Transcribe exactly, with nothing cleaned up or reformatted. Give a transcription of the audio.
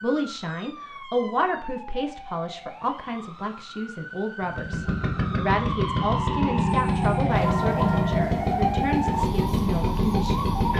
Woolly Shine, a waterproof paste polish for all kinds of black shoes and old rubbers. Eradicates all skin and scalp trouble by absorbing the germ. Returns the skin to normal condition.